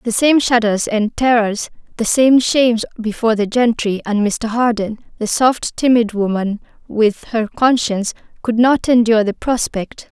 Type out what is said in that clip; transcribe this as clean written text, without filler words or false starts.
The same shudders and terrors, the same shames before the gentry, and Mr. Harden, the soft, timid woman with her conscience, could not endure the prospect.